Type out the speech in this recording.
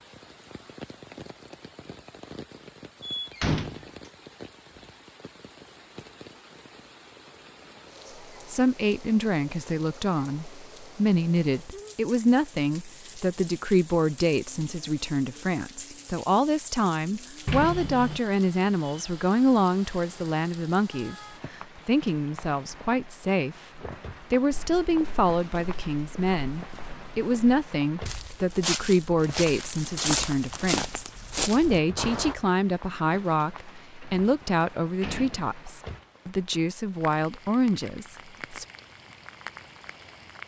Some ate and drank as they looked on. Many knitted. It was nothing that the decree bore date since his return to France, though all this time, while the doctor and his animals were going along towards the land of the monkeys, thinking themselves quite safe, they were still being followed by the king's men. It was nothing that the decree bore date since his return to France. One day Chee-Chee climbed up a high rock and looked out over the treetops. The juice of wild oranges